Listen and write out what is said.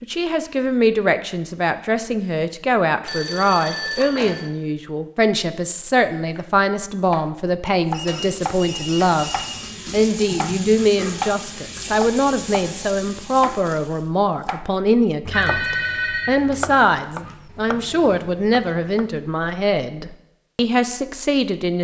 but she has given me directions about dressing her to go out for a drive, earlier than usual. Friendship is certainly the finest balm for the pangs of disappointed love. Indeed, you do me injustice. I would not have made so improper a remark upon any account. And besides, I am sure it would never have entered my head. He has succeeded in